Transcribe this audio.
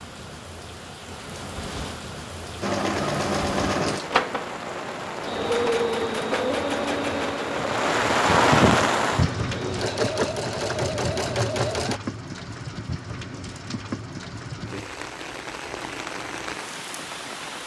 (no speech)